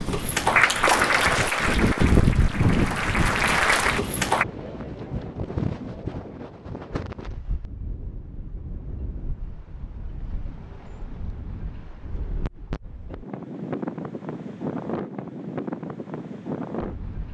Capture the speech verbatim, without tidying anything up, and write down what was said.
(no speech)